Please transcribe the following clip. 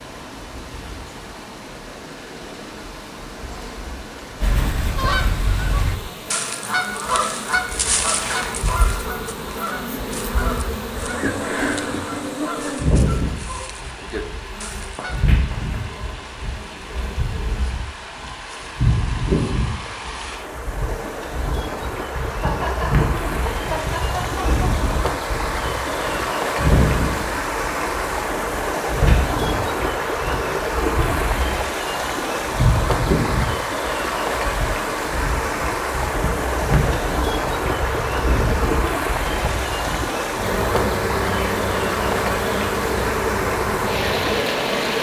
(no speech)